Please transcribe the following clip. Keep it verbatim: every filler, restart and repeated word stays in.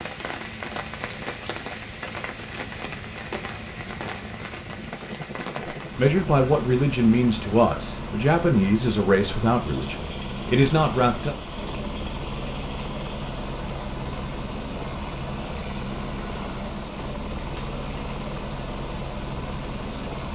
Measured by what religion means to us, the Japanese is a race without religion. It is not wrapped up.